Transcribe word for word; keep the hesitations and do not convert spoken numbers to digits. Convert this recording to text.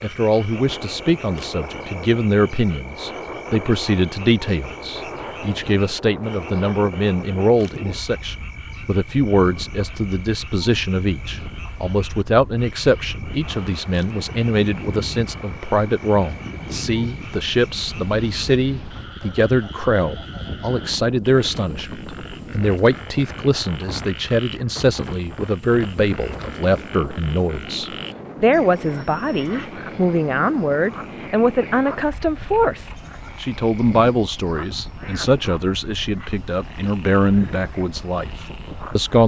After all who wished to speak on the subject had given their opinions, they proceeded to details. Each gave a statement of the number of men enrolled in his section, with a few words as to the disposition of each. Almost without an exception, each of these men was animated with a sense of private wrong. The sea, the ships, the mighty city, the gathered crowd, all excited their astonishment, and their white teeth glistened as they chatted incessantly with a very babel of laughter and noise. There was his body, moving onward, and with an unaccustomed force. She told them Bible stories, and such others as she had picked up in her barren backwoods life. The